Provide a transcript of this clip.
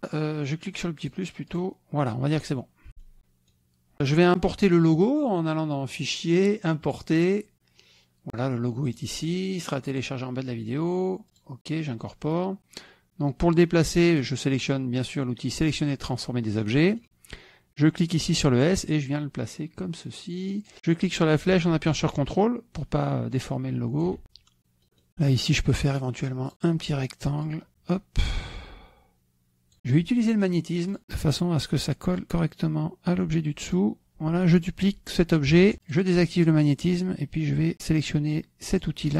je clique sur le petit plus plutôt. Voilà, on va dire que c'est bon. Je vais importer le logo en allant dans Fichier, Importer. Voilà, le logo est ici, il sera téléchargé en bas de la vidéo. Ok, j'incorpore. Donc pour le déplacer, je sélectionne bien sûr l'outil Sélectionner et transformer des objets. Je clique ici sur le S et je viens le placer comme ceci. Je clique sur la flèche en appuyant sur CTRL pour pas déformer le logo. Là ici je peux faire éventuellement un petit rectangle. Hop. Je vais utiliser le magnétisme de façon à ce que ça colle correctement à l'objet du dessous. Voilà, je duplique cet objet, je désactive le magnétisme et puis je vais sélectionner cet outil-là.